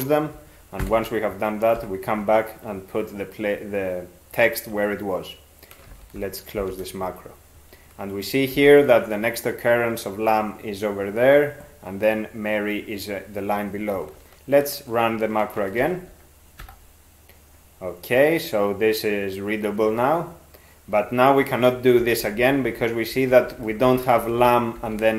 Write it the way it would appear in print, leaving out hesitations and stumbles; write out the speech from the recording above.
them, and once we have done that, we come back and put the text where it was. Let's close this macro. And we see here that the next occurrence of lamb is over there, and then Mary is the line below. Let's run the macro again. Okay, so this is readable now. But now we cannot do this again because we see that we don't have lamb and then